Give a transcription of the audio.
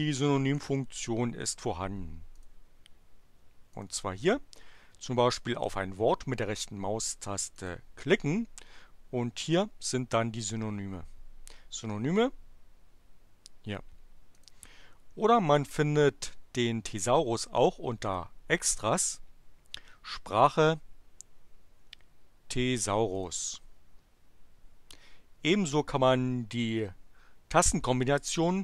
Die Synonymfunktion ist vorhanden. Und zwar hier zum Beispiel auf ein Wort mit der rechten Maustaste klicken und hier sind dann die Synonyme. Synonyme hier. Oder man findet den Thesaurus auch unter Extras. Sprache Thesaurus. Ebenso kann man die Tastenkombination